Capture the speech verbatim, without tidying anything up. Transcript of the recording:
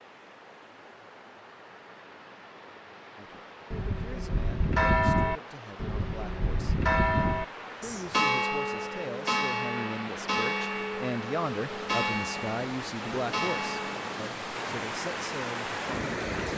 Here is a man riding straight up to heaven on a black horse. Here you see his horse's tail still hanging in this birch, and yonder, up in the sky, you see the black horse. So they set sail with a fine breeze,